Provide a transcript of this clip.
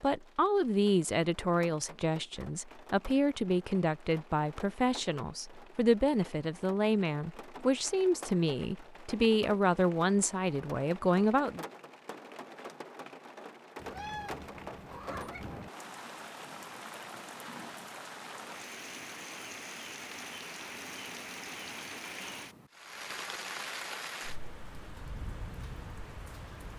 But all of these editorial suggestions appear to be conducted by professionals for the benefit of the layman, which seems to me to be a rather one-sided way of going about it.